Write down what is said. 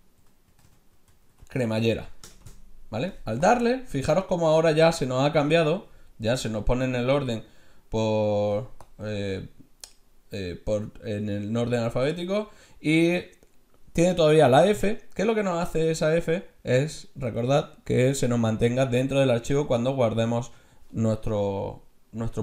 cremallera, ¿vale? Al darle, fijaros como ahora ya se nos ha cambiado, ya se nos pone en el orden en el orden alfabético y tiene todavía la F, que lo que nos hace esa F es, recordad, que se nos mantenga dentro del archivo cuando guardemos nuestro